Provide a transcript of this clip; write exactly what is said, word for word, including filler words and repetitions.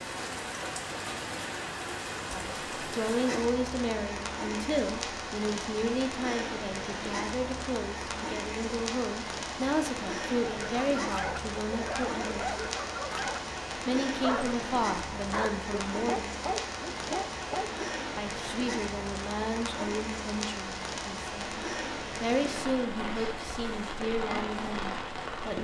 growing always to marry, until, when it was nearly time for them to gather the clothes together and go home, Nausicaa threw in very hard to one of her others. Many came from afar, but none from the north. Life sweeter than a man's own country, he said. Very soon he hoped to see his dear land home.